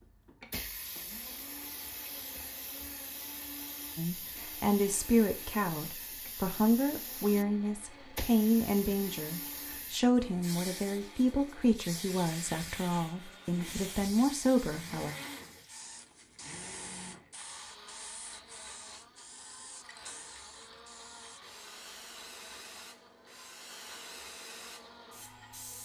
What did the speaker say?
And his spirit cowed, for hunger, weariness, pain, and danger showed him what a very feeble creature he was after all. He could have been more sober, however.